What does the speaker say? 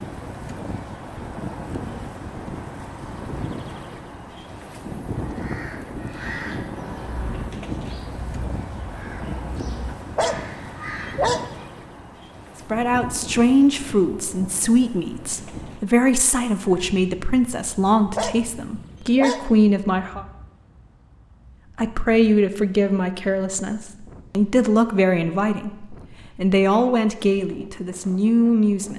Spread out strange fruits and sweetmeats, the very sight of which made the princess long to taste them. Dear queen of my heart, I pray you to forgive my carelessness. It did look very inviting, and they all went gaily to this new amusement.